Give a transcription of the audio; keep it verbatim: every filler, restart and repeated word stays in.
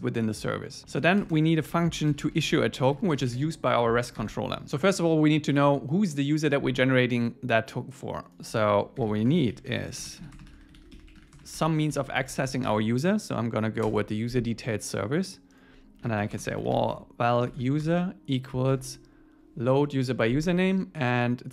within the service. So then we need a function to issue a token, which is used by our REST controller. So first of all, we need to know who's the user that we're generating that token for. So what we need is some means of accessing our user. So I'm going to go with the user details service. And then I can say, well, well, user equals load user by username, and